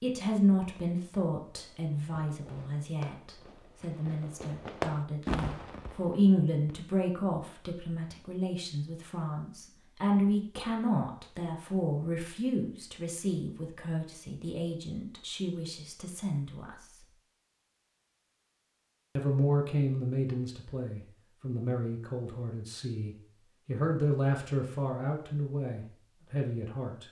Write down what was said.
It has not been thought advisable as yet, said the minister guardedly, for England to break off diplomatic relations with France, and we cannot, therefore, refuse to receive with courtesy the agent she wishes to send to us. Evermore came the maidens to play from the merry, cold-hearted sea. He heard their laughter far out and away, heavy at heart